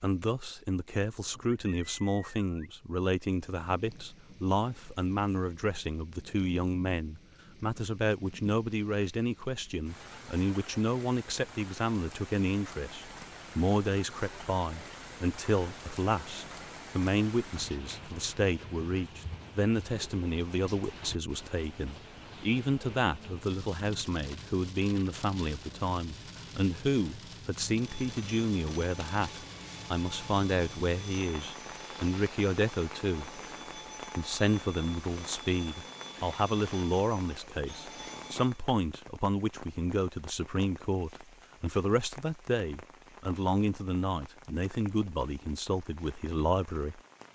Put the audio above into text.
and thus in the careful scrutiny of small things relating to the habits, life and manner of dressing of the two young men, matters about which nobody raised any question and in which no one except the examiner took any interest, more days crept by, until, at last, the main witnesses for the state were reached. Then the testimony of the other witnesses was taken, even to that of the little housemaid who had been in the family at the time, and who had seen Peter Jr. wear the hat. I must find out where he is, and Ricciardetto too, and send for them with all speed. I'll have a little law on this case, some point upon which we can go to the Supreme Court. And for the rest of that day, and long into the night, Nathan Goodbody consulted with his library.